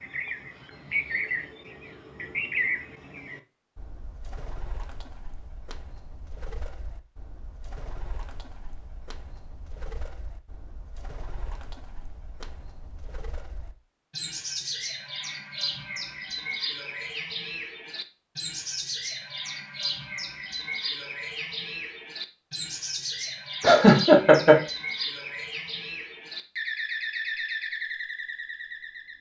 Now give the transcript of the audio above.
(no speech)